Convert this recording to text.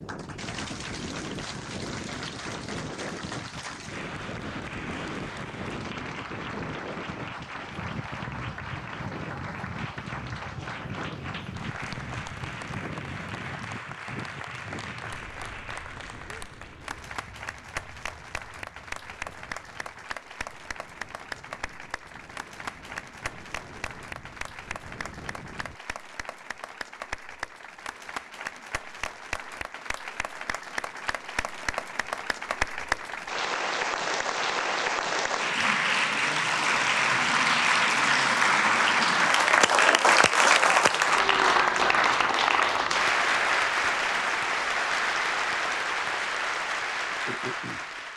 (no speech)